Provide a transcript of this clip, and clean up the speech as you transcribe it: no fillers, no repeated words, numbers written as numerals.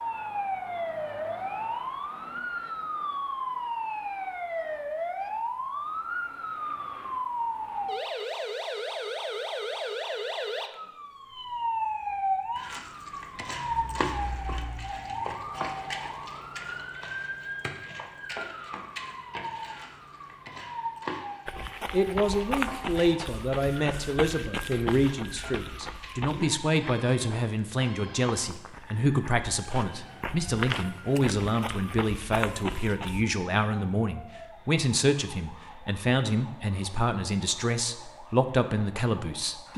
It was a week later that I met Elizabeth in Regent Street. Do not be swayed by those who have inflamed your jealousy, and who could practice upon it. Mr. Lincoln, always alarmed when Billy failed to appear at the usual hour in the morning, went in search of him, and found him and his partners in distress, locked up in the calaboose.